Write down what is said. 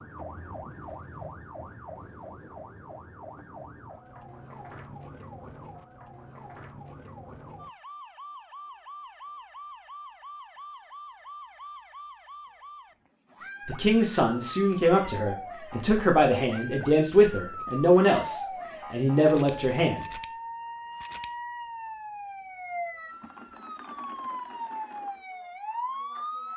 The king's son soon came up to her, and took her by the hand, and danced with her, and no one else, and he never left her hand.